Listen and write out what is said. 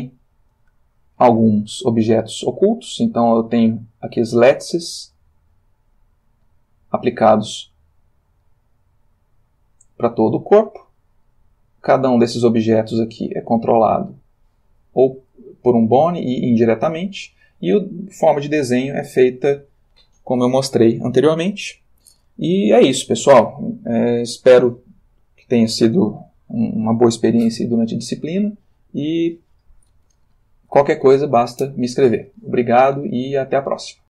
alguns objetos ocultos. Então eu tenho aqui os lattices aplicados para todo o corpo. Cada um desses objetos aqui é controlado ou por um bone e indiretamente. E a forma de desenho é feita como eu mostrei anteriormente. E é isso, pessoal. Espero que tenha sido uma boa experiência durante a disciplina. E qualquer coisa basta me escrever. Obrigado e até a próxima.